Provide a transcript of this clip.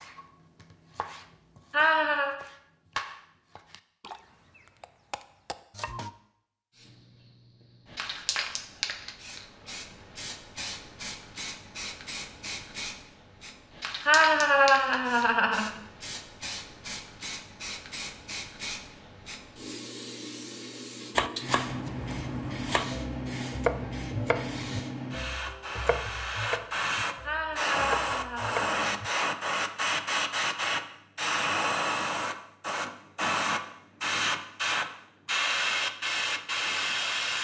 (no speech)